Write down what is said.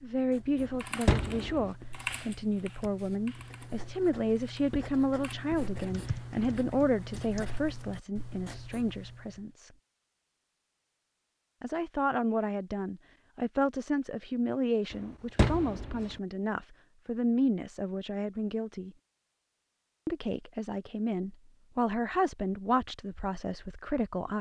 Very beautiful together, to be sure, continued the poor woman, as timidly as if she had become a little child again, and had been ordered to say her first lesson in a stranger's presence. As I thought on what I had done, I felt a sense of humiliation which was almost punishment enough for the meanness of which I had been guilty. The cake as I came in, while her husband watched the process with critical eye.